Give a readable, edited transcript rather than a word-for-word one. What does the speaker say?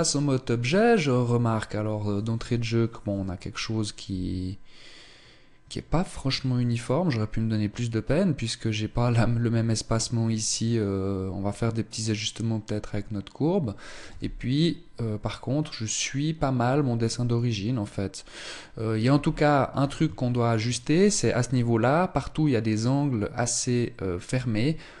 En mode objet, je remarque alors d'entrée de jeu que bon, on a quelque chose qui est pas franchement uniforme. J'aurais pu me donner plus de peine puisque j'ai pas le même espacement ici. On va faire des petits ajustements peut-être avec notre courbe. Et puis par contre je suis pas mal mon dessin d'origine en fait. Il y a en tout cas un truc qu'on doit ajuster, c'est à ce niveau là, partout il y a des angles assez fermés.